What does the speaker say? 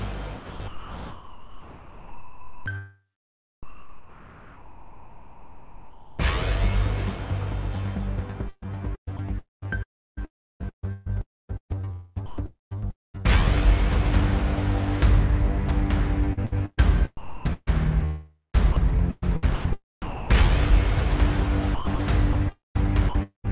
(no speech)